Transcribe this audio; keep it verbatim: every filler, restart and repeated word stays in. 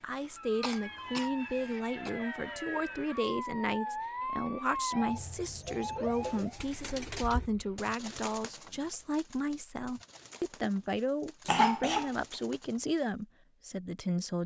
I stayed in the clean big light room for two or three days and nights and watched my sisters grow from pieces of cloth into rag dolls just like myself. "Get them, Fido, and bring them up so we can see them," said the tin soldier.